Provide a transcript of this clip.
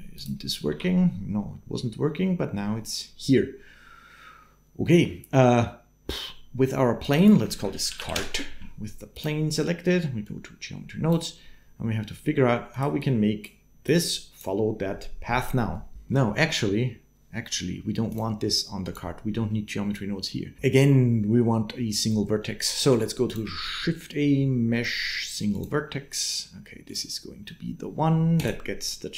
Isn't this working? No, it wasn't working, but now it's here. Okay, with our plane, let's call this cart. With the plane selected, we go to geometry nodes, and we have to figure out how we can make this follow that path now. No, actually, we don't want this on the cart. We don't need geometry nodes here. Again, we want a single vertex. So let's go to Shift A, Mesh, Single Vertex. Okay, this is going to be the one that gets the